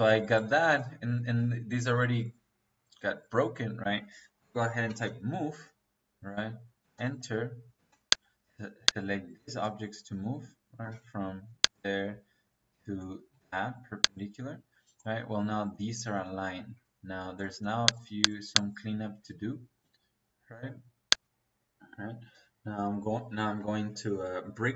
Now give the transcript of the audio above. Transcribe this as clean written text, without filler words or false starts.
So I got that, and these already got broken, right? Go ahead and type move, right? Enter, select these objects to move, right? From there to that perpendicular, right? Well, now these are aligned. Now there's now some cleanup to do, right? All right. Now I'm going to break